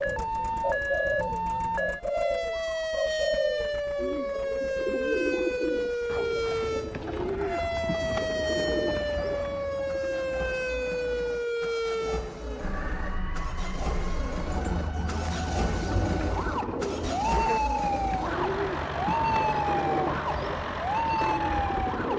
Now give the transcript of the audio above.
(no speech)